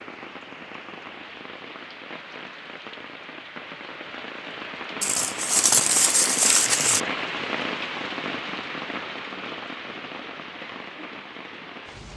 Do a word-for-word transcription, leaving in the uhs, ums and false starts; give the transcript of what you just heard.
(no speech)